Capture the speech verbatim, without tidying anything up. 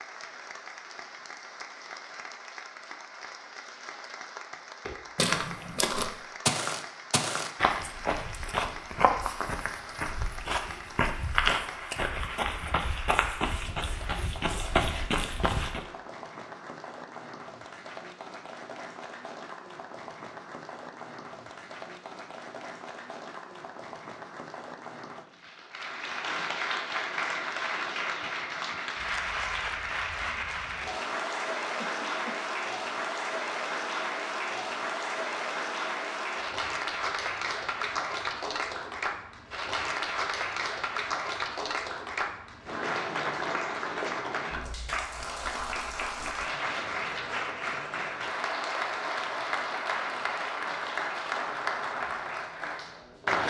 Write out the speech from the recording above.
(no speech)